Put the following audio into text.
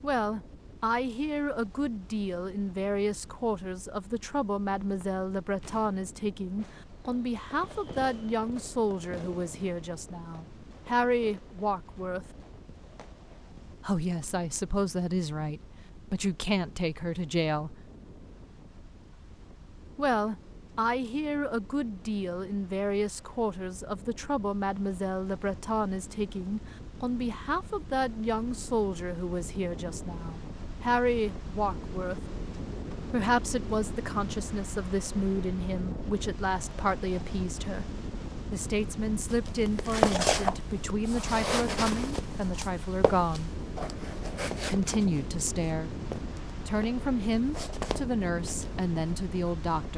Well, I hear a good deal in various quarters of the trouble Mademoiselle Le Breton is taking on behalf of that young soldier who was here just now, Harry Warkworth. Oh yes, I suppose that is right. But you can't take her to jail. Well, I hear a good deal in various quarters of the trouble Mademoiselle Le Breton is taking on behalf of that young soldier who was here just now, Harry Warkworth. Perhaps it was the consciousness of this mood in him which at last partly appeased her. The statesman slipped in for an instant between the trifler coming and the trifler gone. Continued to stare, turning from him to the nurse and then to the old doctor.